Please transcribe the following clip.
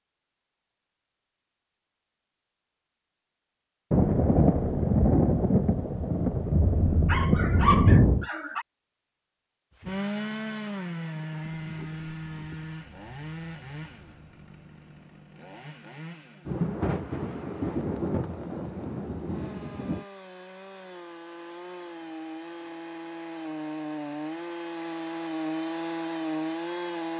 (no speech)